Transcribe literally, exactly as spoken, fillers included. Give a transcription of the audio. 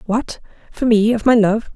What? For me, of my love?